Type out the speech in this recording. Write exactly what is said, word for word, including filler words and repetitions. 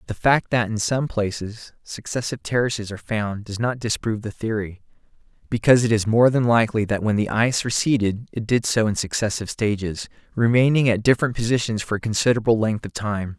The fact that in some places successive terraces are found does not disprove the theory, because it is more than likely that when the ice receded, it did so in successive stages, remaining at different positions for a considerable length of time.